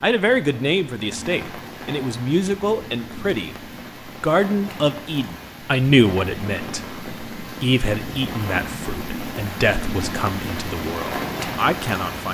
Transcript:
I had a very good name for the estate, and it was musical and pretty. Garden of Eden. I knew what it meant. Eve had eaten that fruit, and death was come into the world. I cannot find